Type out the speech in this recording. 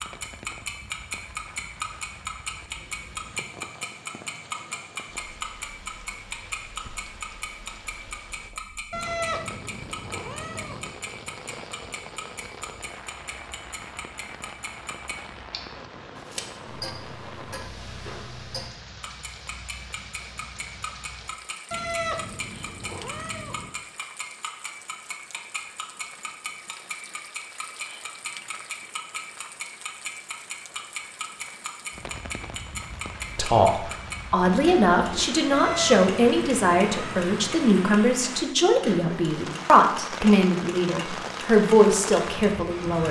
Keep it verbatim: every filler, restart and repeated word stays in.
Talk. Oddly enough, she did not show any desire to urge the newcomers to join the Yabeeh. Trot, commanded the leader, her voice still carefully lowered.